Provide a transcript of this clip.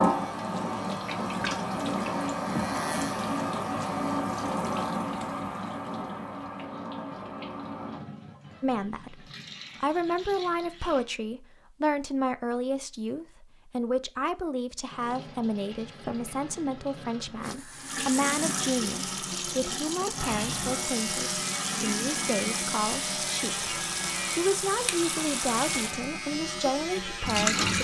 Man-Bad. I remember a line of poetry learned in my earliest youth, and which I believe to have emanated from a sentimental Frenchman, a man of genius, with whom my parents were acquainted, in these days called Chic. He was not easily browbeaten and was generally prepared to